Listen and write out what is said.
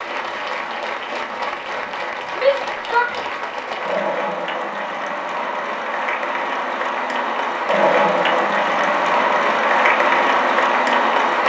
(no speech)